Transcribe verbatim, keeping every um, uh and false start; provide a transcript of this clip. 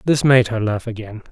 This made her laugh again.